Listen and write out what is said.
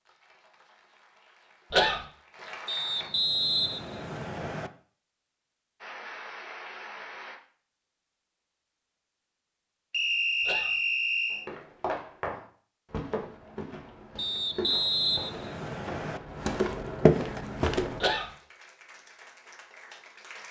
(no speech)